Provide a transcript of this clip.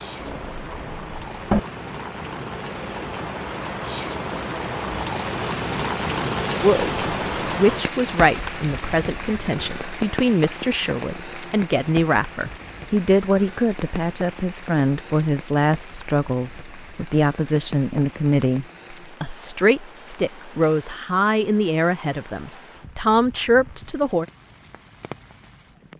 Which was right in the present contention between Mr. Sherwood and Gedney Raffer. He did what he could to patch up his friend for his last struggles with the opposition in the committee. A straight stick rose high in the air ahead of them. Tom chirruped to the horse.